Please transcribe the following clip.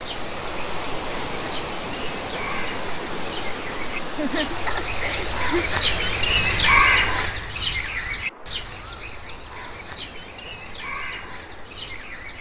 (no speech)